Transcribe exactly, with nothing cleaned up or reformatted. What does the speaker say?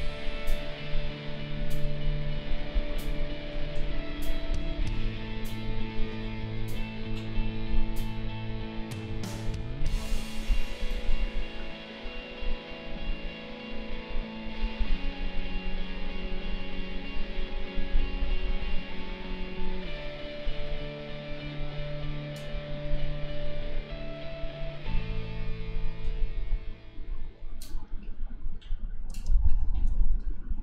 (no speech)